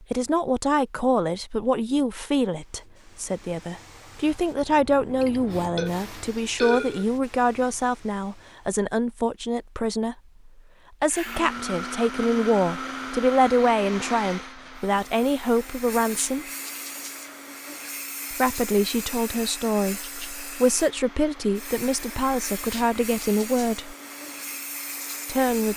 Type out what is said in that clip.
"It is not what I call it, but what you feel it," said the other. "Do you think that I don't know you well enough to be sure that you regard yourself now as an unfortunate prisoner? As a captive taken in war, to be led away in triumph without any hope of a ransom?" Rapidly she told her story, with such rapidity that Mr. Palliser could hardly get in a word. Turn with